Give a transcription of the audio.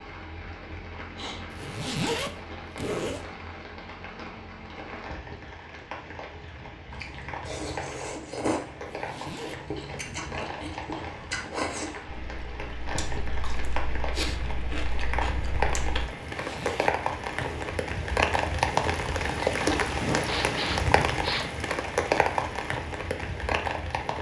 (no speech)